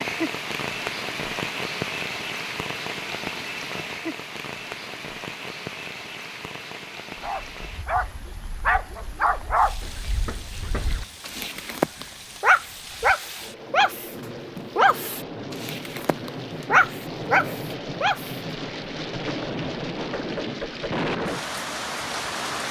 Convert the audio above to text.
(no speech)